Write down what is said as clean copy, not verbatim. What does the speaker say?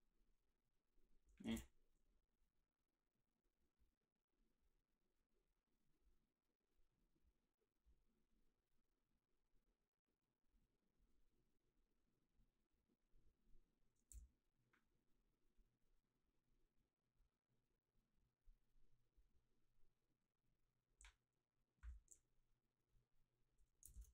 (no speech)